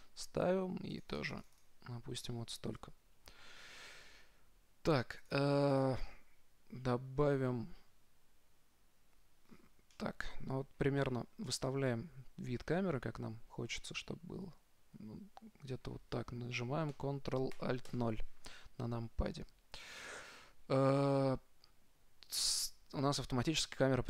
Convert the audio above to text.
ставим и тоже опустим вот столько. Так, добавим. Так, ну вот примерно выставляем вид камеры, как нам хочется, чтобы было. Ну, где-то вот так. Нажимаем Ctrl-Alt-0 на нампаде. У нас автоматически камера